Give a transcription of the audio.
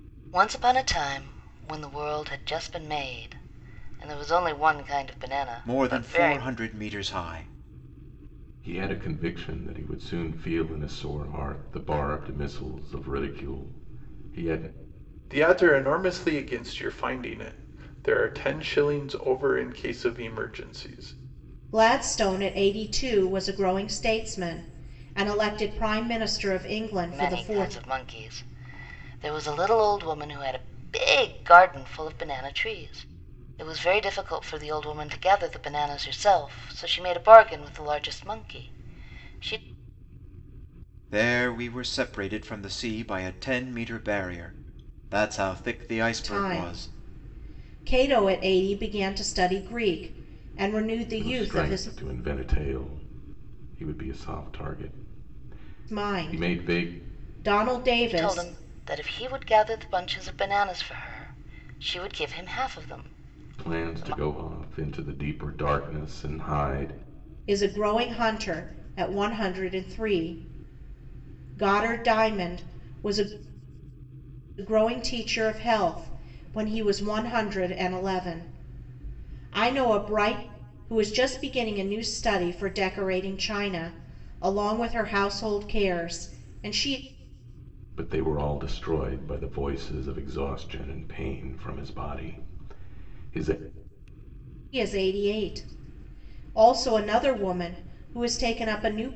Once upon a time, when the world had just been made, and there was only one kind of banana. More than 400 meters high. He had a conviction that he would soon feel in his sore heart the barbed missiles of ridicule. He had... The odds are enormously against your finding it. There are 10 shillings over in case of emergencies. Gladstone at 82 was a growing statesman and elected Prime Minister of England for the 4th. Many kinds of monkeys. There was a little old woman who had a big garden full of banana trees. It was very difficult for the old woman to gather the bananas herself, so she made a bargain with the largest monkey. There we were separated from the sea by a 10-meter barrier. That's how thick the iceberg was. Cato at 80 began to study Greek and renewed the youth of his... To invent a tale, he would be a soft target. Mind. He made big... Donald Davis... told him that if he would gather the bunches of bananas for her, she would give him half of them. Plans to go off into the deeper darkness and hide. Is a growing hunter at 103. Goddard Diamond was a growing teacher of health when he was 111. I know a bright who is just beginning a new study for decorating china, along with her household cares, and she... But they were all destroyed by the voices of exhaustion and pain from his body. He is 88. Also another woman who has taken up a new